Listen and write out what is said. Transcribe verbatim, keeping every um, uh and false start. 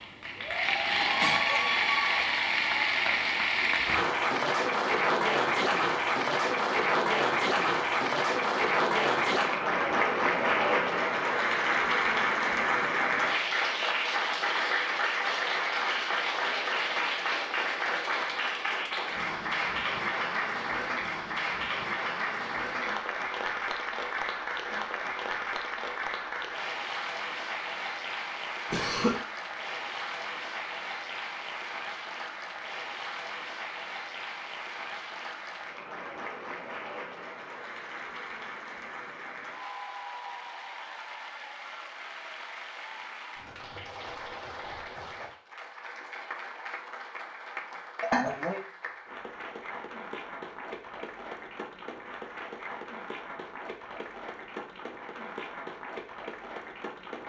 (no speech)